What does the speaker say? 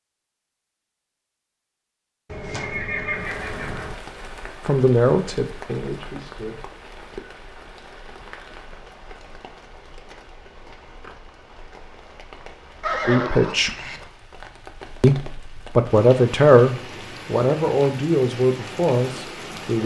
From the narrow tip English is good. Repitch. But whatever terror, whatever ordeals were before us,